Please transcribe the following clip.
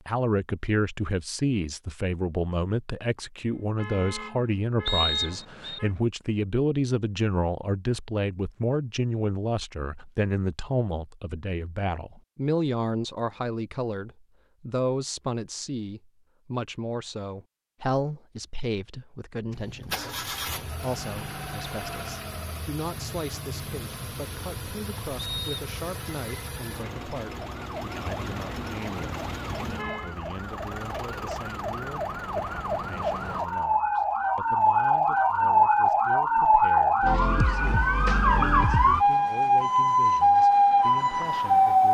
Alaric appears to have seized the favorable moment to execute one of those hardy enterprises in which the abilities of a general are displayed with more genuine luster than in the tumult of a day of battle. Mill yarns are highly colored, those spun at sea much more so. Hell is paved with good intentions. Also, asbestos. Do not slice this cake, but cut through the crust with a sharp knife and break apart. But the mind of Alaric was ill prepared to receive, in its sleeping or waking visions, the impression of